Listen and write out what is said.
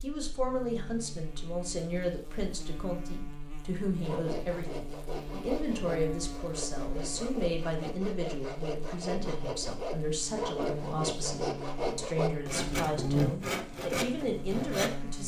He was formerly huntsman to Monseigneur the Prince de Conti, to whom he owes everything. The inventory of this poor cell was soon made by the individual who had presented himself under such a loving auspices, stranger in surprised tone, that even an indirect